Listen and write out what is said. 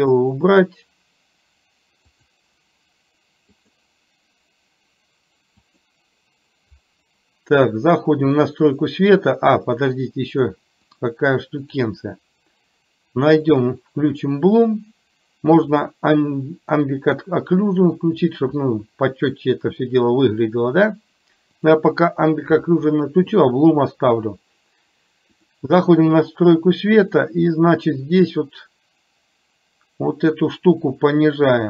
убрать. Так, заходим в настройку света. Подождите, еще какая штукенция. Найдем, включим блум. Можно Ambient Occlusion включить, чтобы почетче это все дело выглядело, да? Я пока Ambient Occlusion отключу, а блум оставлю. Заходим в настройку света и, значит, здесь вот эту штуку понижаем.